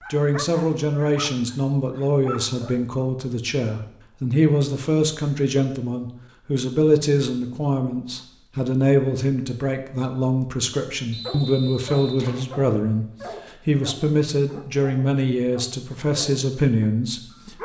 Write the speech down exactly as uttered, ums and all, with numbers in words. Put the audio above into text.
During several generations none but lawyers had been called to the chair, and he was the first country gentleman whose abilities and acquirements had enabled him to break that long prescription. England were filled with his brethren. He was permitted during many years to profess his opinions,